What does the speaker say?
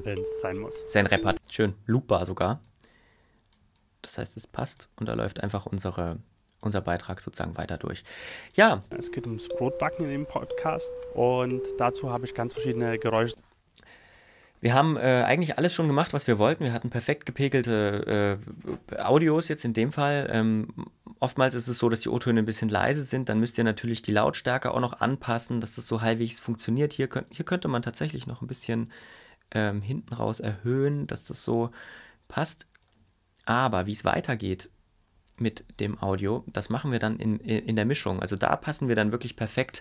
wenn es sein muss. Sein Rap hat schön loopbar sogar. Das heißt, es passt und da läuft einfach unser Beitrag sozusagen weiter durch. Ja. Es geht ums Brotbacken in dem Podcast und dazu habe ich ganz verschiedene Geräusche. Wir haben eigentlich alles schon gemacht, was wir wollten. Wir hatten perfekt gepegelte Audios jetzt in dem Fall. Oftmals ist es so, dass die O-Töne ein bisschen leise sind. Dann müsst ihr natürlich die Lautstärke auch noch anpassen, dass das so halbwegs funktioniert. Hier könnte man tatsächlich noch ein bisschen hinten raus erhöhen, dass das so passt. Aber wie es weitergeht mit dem Audio, das machen wir dann in der Mischung. Also da passen wir dann wirklich perfekt